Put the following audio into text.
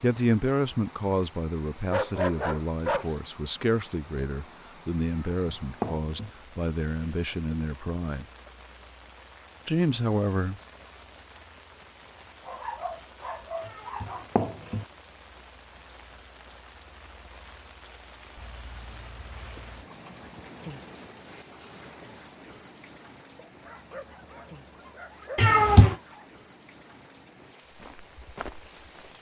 Yet the embarrassment caused by the rapacity of their live course was scarcely greater than the embarrassment caused by their ambition and their pride. James, however,